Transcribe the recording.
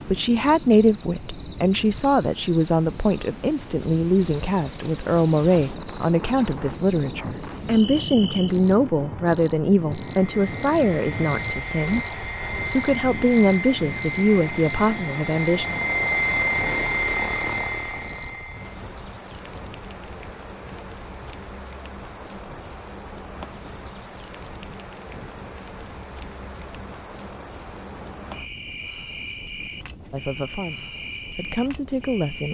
But she had native wit, and she saw that she was on the point of instantly losing caste with Earle Moray on account of this literature. Ambition can be noble rather than evil, and to aspire is not to sin. Who could help being ambitious with you as the apostle of ambition? Life of a farmer had come to take a lesson